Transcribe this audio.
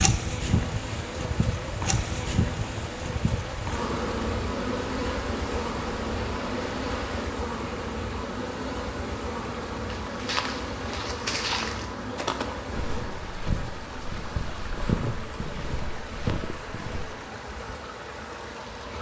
(no speech)